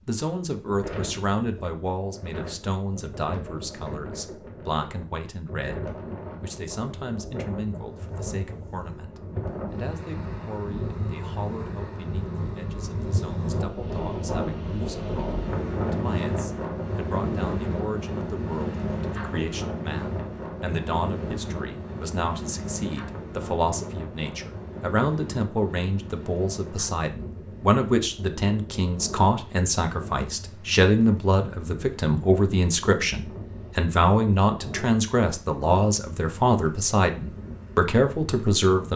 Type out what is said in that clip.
The zones of earth were surrounded by walls made of stones of divers colors, black and white and red, which they sometimes intermingled for the sake of ornament, and as they quarried they hollowed out beneath the edges of the zones double domes having roofs above. Timaeus had brought down the origin of the world to the creation of man, and the dawn of history was now to succeed the philosophy of nature. Around the temple ranged the bulls of Poseidon, one of which the 10 kings caught and sacrificed, shedding the blood of the victim over the inscription, and vowing not to transgress the laws of their father Poseidon, were careful to preserve the